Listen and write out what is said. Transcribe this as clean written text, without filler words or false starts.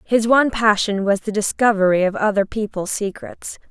His one passion was the discovery of other people's secrets.